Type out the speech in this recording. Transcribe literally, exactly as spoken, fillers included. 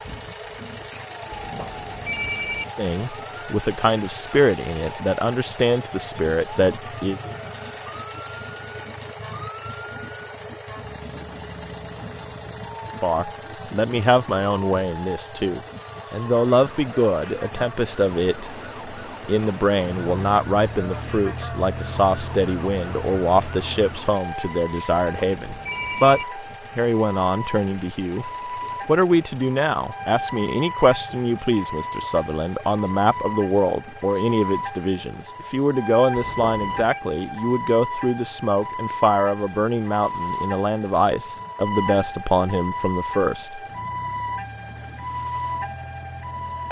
thing with a kind of spirit in it that understands the spirit that it far. Let me have my own way in this too. And though love be good, a tempest of it in the brain will not ripen the fruits like a soft steady wind, or waft the ships home to their desired haven. But, Harry went on, turning to Hugh, what are we to do now? Ask me any question you please, Mister Sutherland, on the map of the world, or any of its divisions. If you were to go in this line exactly, you would go through the smoke and fire of a burning mountain in a land of ice, of the best upon him from the first.